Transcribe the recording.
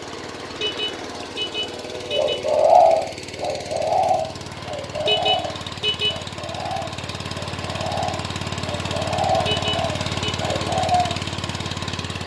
(no speech)